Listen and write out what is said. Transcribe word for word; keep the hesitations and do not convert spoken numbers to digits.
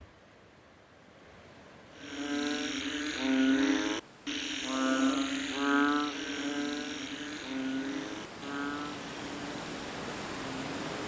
(no speech)